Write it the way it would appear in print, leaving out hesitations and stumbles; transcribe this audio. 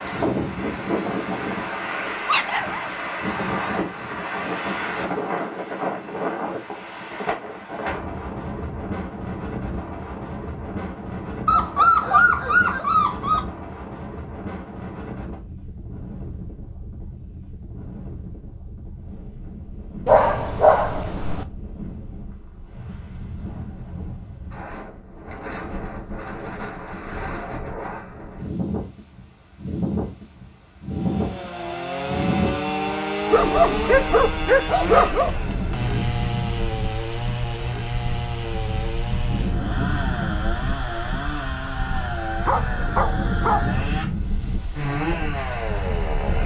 (no speech)